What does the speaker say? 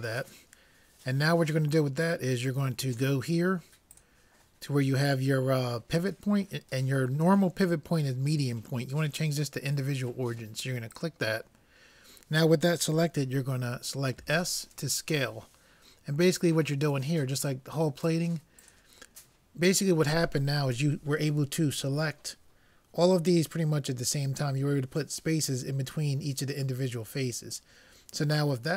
that. And now what you're going to do with that is you're going to go here to where you have your pivot point, and your normal pivot point is median point. You want to change this to individual origins. So you're going to click that. Now with that selected, you're going to select S to scale. And basically what you're doing here, just like the hull plating, basically what happened now is you were able to select all of these pretty much at the same time. You were able to put spaces in between each of the individual faces. So now with that,